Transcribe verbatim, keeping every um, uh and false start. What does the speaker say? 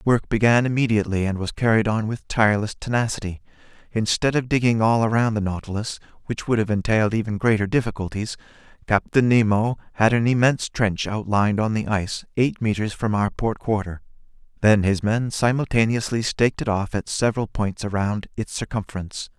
Work began immediately and was carried on with tireless tenacity. Instead of digging all around the Nautilus, which would have entailed even greater difficulties, Captain Nemo had an immense trench outlined on the ice, eight meters from our port quarter. Then his men simultaneously staked it off at several points around its circumference.